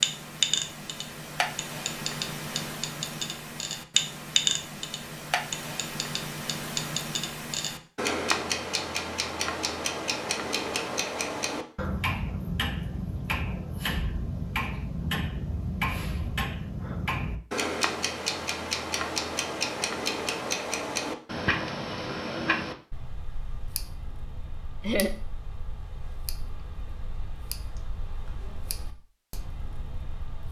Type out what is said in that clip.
(no speech)